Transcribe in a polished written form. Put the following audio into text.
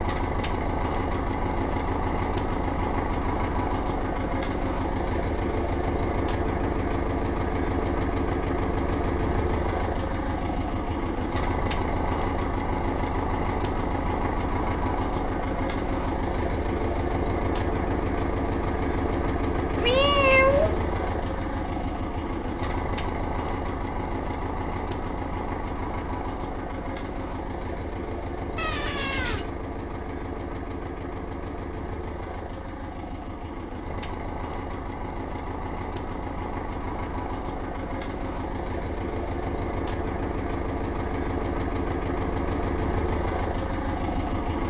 (no speech)